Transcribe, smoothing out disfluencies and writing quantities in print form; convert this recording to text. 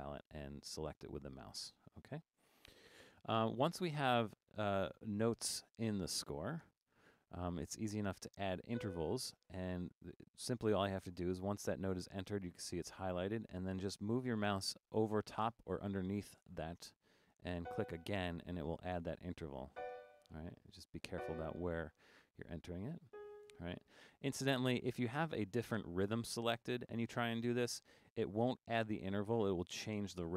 palette and select it with the mouse. Okay. Once we have notes in the score, it's easy enough to add intervals, and simply all I have to do is once that note is entered, you can see it's highlighted, and then just move your mouse over top or underneath that and click again, and it will add that interval. All right, just be careful about where you're entering it. All right. Incidentally, if you have a different rhythm selected and you try and do this, it won't add the interval, it will change the rhythm.